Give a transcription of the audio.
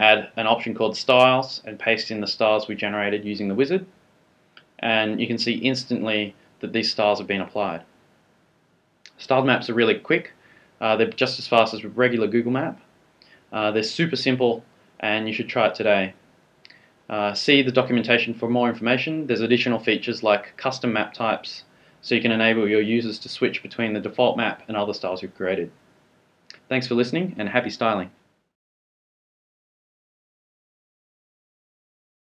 add an option called styles and paste in the styles we generated using the wizard, and you can see instantly that these styles have been applied. Styled maps are really quick. They're just as fast as a regular Google map. They're super simple, and you should try it today. See the documentation for more information. There's additional features like custom map types, so you can enable your users to switch between the default map and other styles you've created. Thanks for listening, and happy styling.